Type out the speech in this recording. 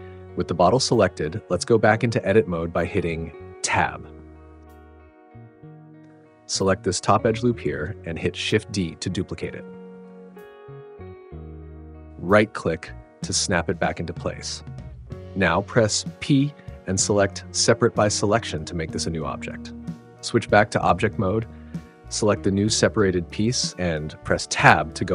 With the bottle selected, let's go back into edit mode by hitting Tab. Select this top edge loop here and hit Shift-D to duplicate it. Right-click to snap it back into place. Now press P and select Separate by Selection to make this a new object. Switch back to object mode, select the new separated piece and press Tab to go